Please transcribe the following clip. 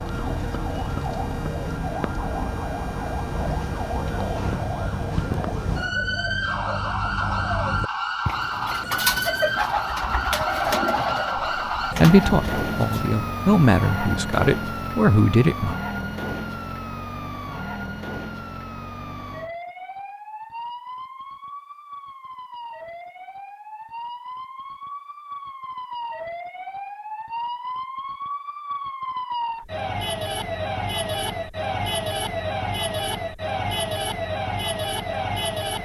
Can be taught, audio, no matter who's got it or who did it not.